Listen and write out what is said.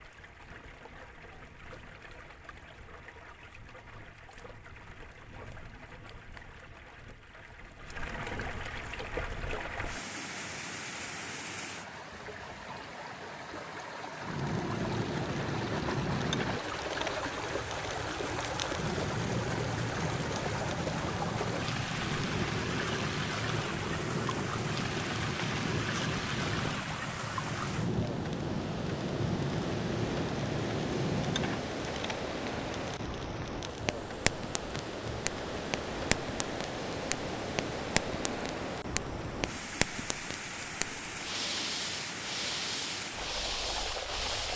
(no speech)